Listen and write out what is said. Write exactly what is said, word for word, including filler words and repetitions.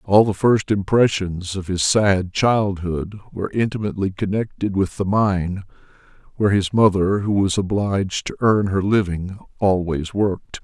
All the first impressions of his sad childhood were intimately connected with the mine, where his mother, who was obliged to earn her living, always worked.